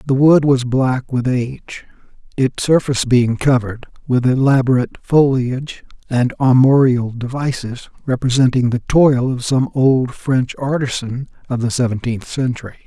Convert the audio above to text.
The wood was black with age, its surface being covered with elaborate foliage and armorial devices representing the toil of some old French artisan of the 17th century.